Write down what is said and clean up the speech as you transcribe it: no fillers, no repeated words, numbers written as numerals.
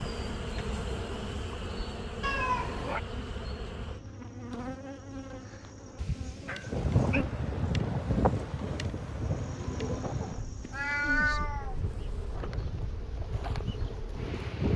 (no speech)